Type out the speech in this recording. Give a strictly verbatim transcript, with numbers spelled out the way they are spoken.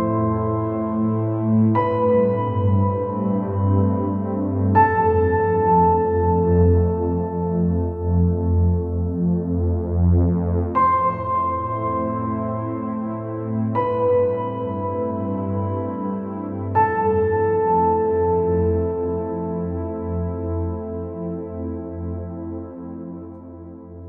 (no speech)